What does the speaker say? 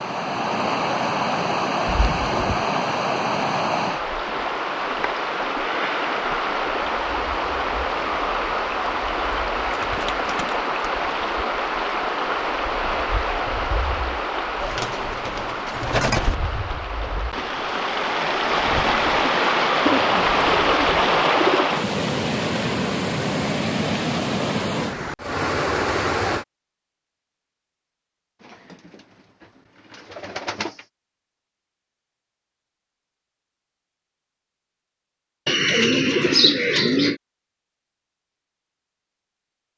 (no speech)